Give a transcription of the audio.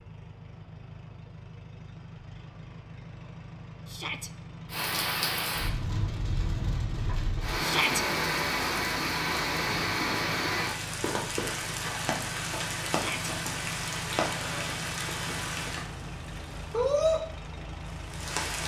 Shit!